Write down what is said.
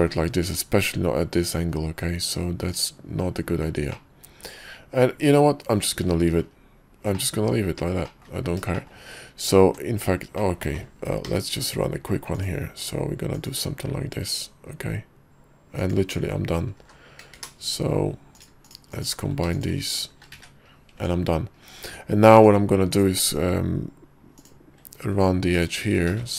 like this, especially not at this angle, okay? So that's not a good idea. And you know what? I'm just gonna leave it. I'm just gonna leave it like that. I don't care. So in fact, okay, let's just run a quick one here. So we're gonna do something like this, okay? And literally I'm done. So let's combine these and I'm done. And now what I'm gonna do is around the edge here.